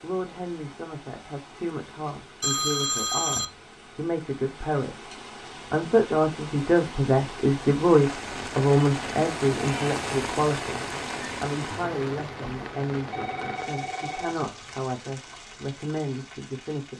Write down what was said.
Lord Henry Somerset has too much heart and too little art to make a good poet, and such art as he does possess is devoid of almost every intellectual quality, and entirely lacking any intellectual sense. He cannot, however, recommend the definitive